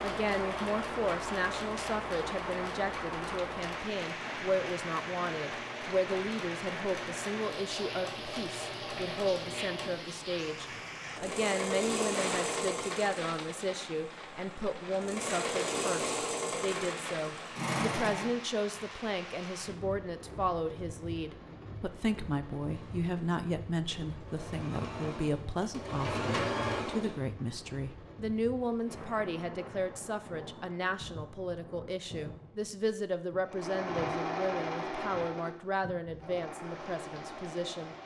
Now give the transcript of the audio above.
Again, with more force, national suffrage had been injected into a campaign where it was not wanted, where the leaders had hoped the single issue of peace would hold the center of the stage. Again, many women had stood together on this issue and put woman suffrage first. They did so. The president chose the plank and his subordinates followed his lead. But think, my boy, you have not yet mentioned the thing that will be a pleasant offering to the great mystery. The New Woman's Party had declared suffrage a national political issue. This visit of the representatives of women with power marked rather an advance in the president's position.